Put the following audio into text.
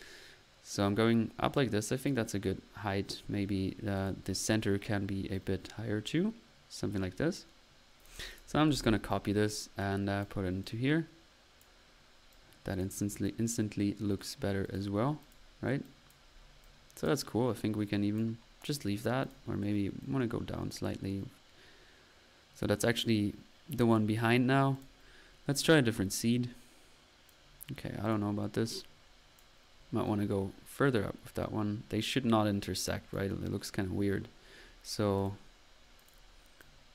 So I'm going up like this. I think that's a good height. Maybe the center can be a bit higher too, something like this. So I'm just going to copy this and put it into here. That instantly looks better as well, right? So that's cool. I think we can even just leave that, or maybe want to go down slightly. So that's actually the one behind now. Let's try a different seed. Okay, I don't know about this. Might want to go further up with that one. They should not intersect, right? It looks kind of weird. So